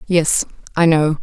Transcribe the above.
Yes, I know.